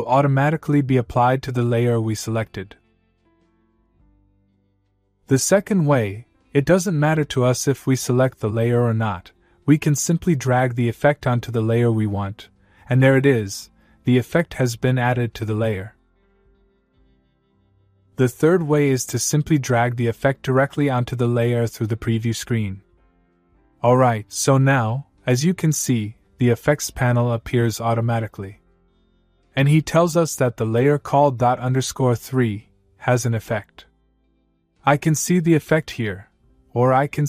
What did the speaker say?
will automatically be applied to the layer we selected. The second way, it doesn't matter to us if we select the layer or not. We can simply drag the effect onto the layer we want, and there it is, the effect has been added to the layer. The third way is to simply drag the effect directly onto the layer through the preview screen. Alright, so now, as you can see, the effects panel appears automatically. And he tells us that the layer called ._3 has an effect. I can see the effect here, or I can